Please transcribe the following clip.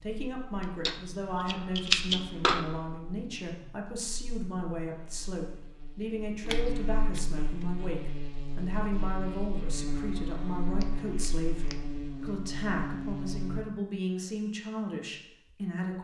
Taking up my grip as though I had noticed nothing of alarming nature, I pursued my way up the slope, leaving a trail of tobacco smoke in my wake, and having my revolver secreted up my right coat sleeve. Attack upon this incredible being seemed childish, inadequate.